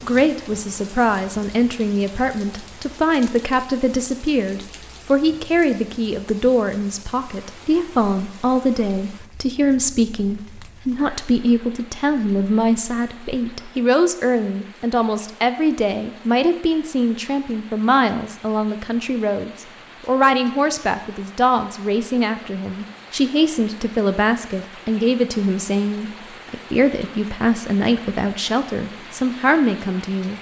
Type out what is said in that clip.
Great was his surprise on entering the apartment to find the captive had disappeared, for he carried the key of the door in his pocket. He had fallen all the day to hear him speaking, and not to be able to tell him of my sad fate. He rose early, and almost every day might have been seen tramping for miles along the country roads, or riding horseback with his dogs racing after him. She hastened to fill a basket and gave it to him, saying, "I fear that if you pass a night without shelter, some harm may come to you.